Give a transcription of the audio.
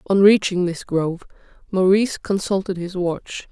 On reaching this grove, Maurice consulted his watch.